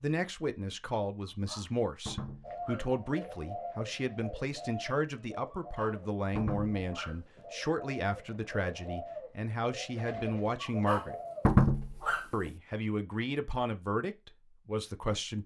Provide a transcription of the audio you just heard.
The next witness called was Mrs. Morse, who told briefly how she had been placed in charge of the upper part of the Langmore mansion shortly after the tragedy, and how she had been watching Margaret. "Have you agreed upon a verdict?" was the question